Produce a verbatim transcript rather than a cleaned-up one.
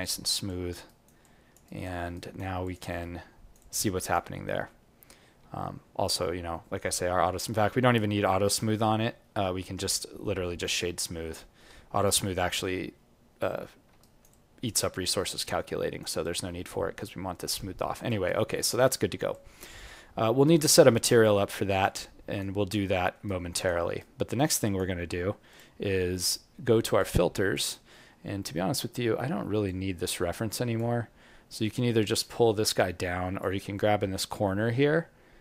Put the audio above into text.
nice and smooth. And now we can see what's happening there. Um, also, you know, like I say, our auto, in fact, we don't even need auto smooth on it. Uh, we can just literally just shade smooth. Auto smooth actually uh, eats up resources calculating, so there's no need for it because we want this smoothed off. Anyway, okay, so that's good to go. Uh, we'll need to set a material up for that, and we'll do that momentarily. But the next thing we're going to do is go to our filters, and to be honest with you, I don't really need this reference anymore. So you can either just pull this guy down, or you can grab in this corner here